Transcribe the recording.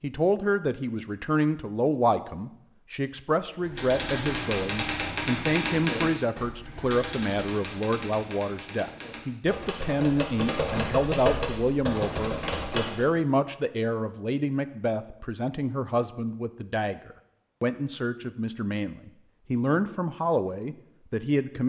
He told her that he was returning to Low Wycombe. She expressed regret at his going, and thanked him for his efforts to clear up the matter of Lord Loudwater's death. He dipped the pen in the ink and held it out to William Roper with very much the air of Lady Macbeth presenting her husband with the dagger. Went in search of Mr. Manley. He learned from Holloway that he had committed